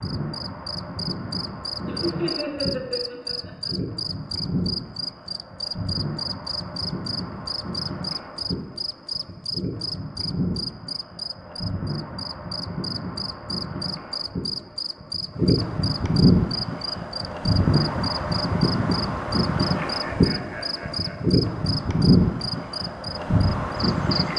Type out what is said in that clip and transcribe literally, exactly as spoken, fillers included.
(no speech)